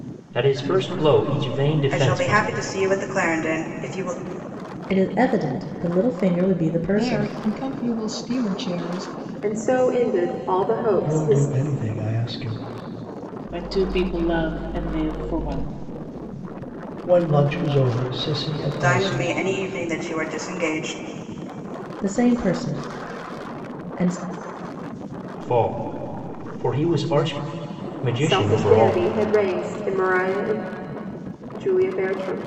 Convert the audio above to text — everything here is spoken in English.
At his first blow, each vain defense... I shall be happy to see you at the Clarendon, if you will... It is evident the little finger would be the person. There, in comfortable steamer chairs. And so ended all the hopes. I won't do anything I ask you. When two people love and live for one. When lunch was over, Sissy and dine with me any evening that you are disengaged. The same person. And... Fall. For he was arch-magician overall. Self-identity had raised in Maria and Julia Bertram.